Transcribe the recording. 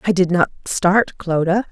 I did not start, Clodagh.